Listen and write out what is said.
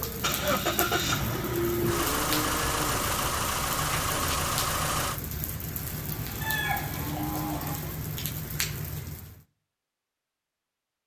(no speech)